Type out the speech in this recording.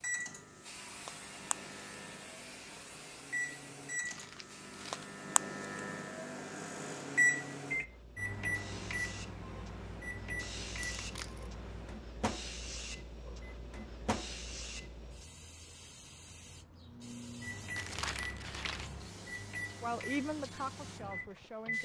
While even the cockle shells were showing